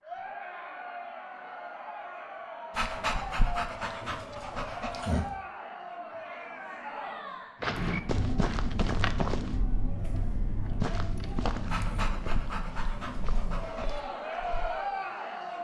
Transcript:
(no speech)